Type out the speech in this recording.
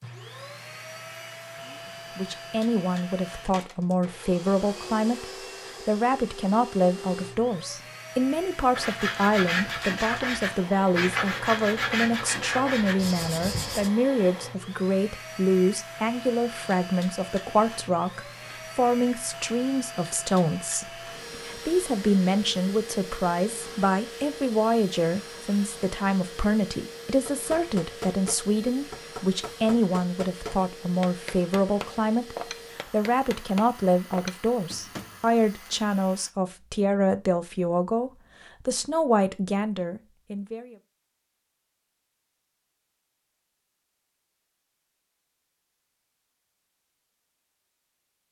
which anyone would have thought a more favorable climate, the rabbit cannot live out of doors. In many parts of the island, the bottoms of the valleys are covered in an extraordinary manner by myriads of great, loose, angular fragments of the quartz rock, forming streams of stones. These have been mentioned with surprise by every voyager since the time of Pernety. It is asserted that in Sweden, which anyone would have thought a more favorable climate, the rabbit cannot live out of doors. Fired channels of Tierra del Fuego, the snow-white gander invariably